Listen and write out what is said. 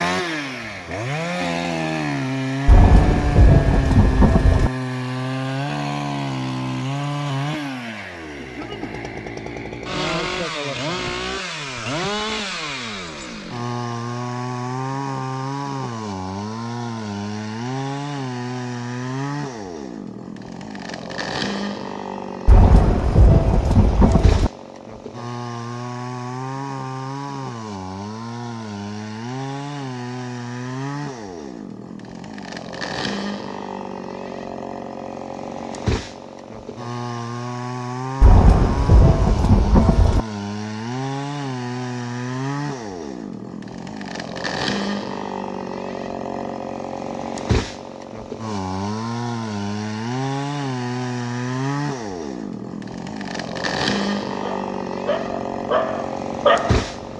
(no speech)